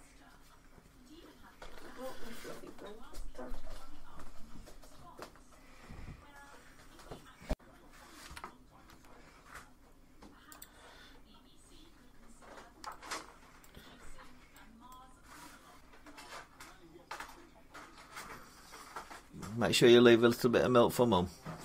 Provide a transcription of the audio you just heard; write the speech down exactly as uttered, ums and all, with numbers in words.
Make sure you leave a little bit of milk for Mum.